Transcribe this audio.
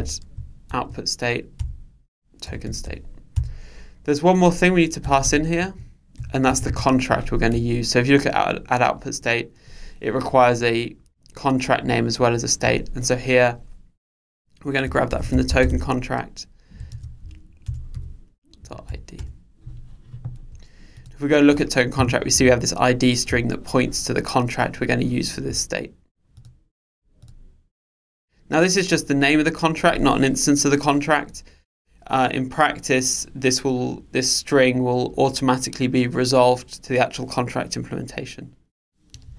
output state, token state. There's one more thing we need to pass in here, and that's the contract we're going to use. So if you look at add output state, it requires a contract name as well as a state. And so here we're going to grab that from the token contract .id. If we go look at token contract, we see we have this ID string that points to the contract we're going to use for this state. Now this is just the name of the contract, not an instance of the contract. In practice, this string will automatically be resolved to the actual contract implementation.